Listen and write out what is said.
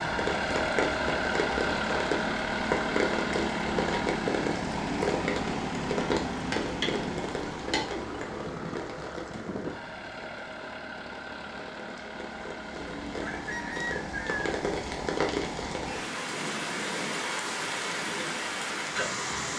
(no speech)